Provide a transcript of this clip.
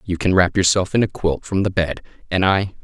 You can wrap yourself in a quilt from the bed, and I